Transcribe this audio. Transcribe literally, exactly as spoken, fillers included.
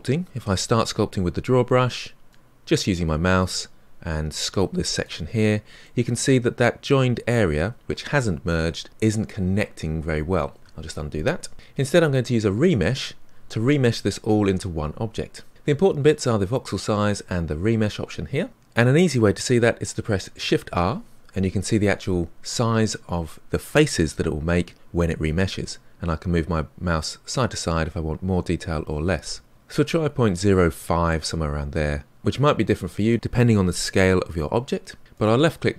If I start sculpting with the draw brush, just using my mouse and sculpt this section here, you can see that that joined area, which hasn't merged, isn't connecting very well. I'll just undo that. Instead, I'm going to use a remesh to remesh this all into one object. The important bits are the voxel size and the remesh option here. And an easy way to see that is to press Shift R, and you can see the actual size of the faces that it will make when it remeshes. And I can move my mouse side to side if I want more detail or less. So try zero point zero five, somewhere around there, which might be different for you depending on the scale of your object. But I'll left click